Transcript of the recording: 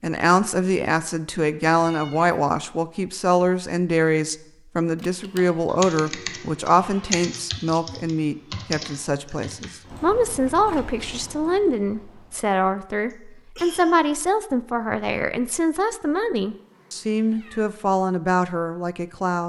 An ounce of the acid to a gallon of whitewash will keep cellars and dairies from the disagreeable odor which often taints milk and meat kept in such places. Mama sends all her pictures to London, said Arthur, and somebody sells them for her there and sends us the money. Seemed to have fallen about her like a cloud.